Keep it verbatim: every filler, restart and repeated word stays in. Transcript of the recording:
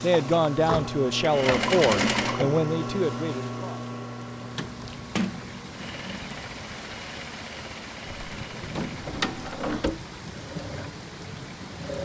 They had gone down to a shallower ford, and when they too had waded across.